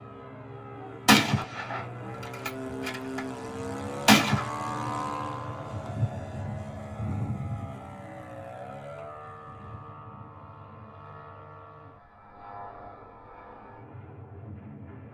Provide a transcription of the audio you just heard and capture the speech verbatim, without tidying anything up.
(no speech)